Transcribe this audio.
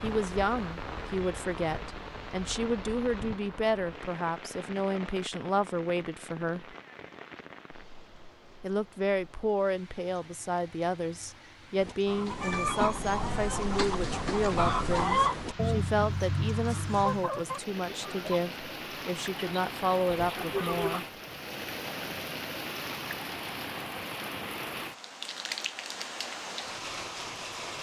He was young, he would forget, and she would do her duty better, perhaps, if no impatient lover waited for her. It looked very poor and pale beside the others, yet being in the self-sacrificing mood which real love brings, she felt that even a small hope was too much to give, if she could not follow it up with more.